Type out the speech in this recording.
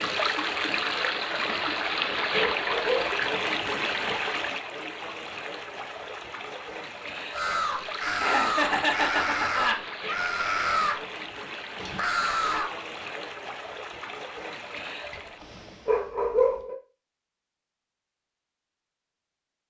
(no speech)